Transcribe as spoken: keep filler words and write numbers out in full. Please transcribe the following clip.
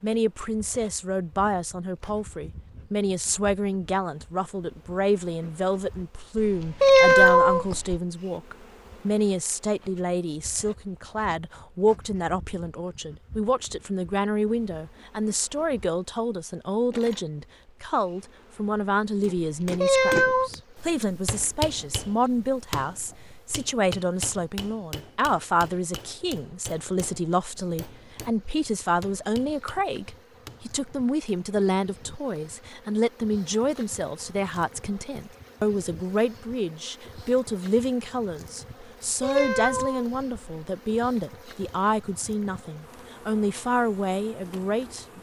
Many a princess rode by us on her palfrey. Many a swaggering gallant ruffled it bravely in velvet and plume adown Uncle Stephen's Walk. Many a stately lady, silken clad, walked in that opulent orchard. We watched it from the granary window, and the story girl told us an old legend, culled from one of Aunt Olivia's many scrapbooks. Cleveland was a spacious, modern-built house situated on a sloping lawn. "Our father is a king," said Felicity loftily, "and Peter's father was only a Craig. He took them with him to the land of toys and let them enjoy themselves to their heart's content. There was a great bridge built of living colours, so dazzling and wonderful that beyond it the eye could see nothing, only far away a great,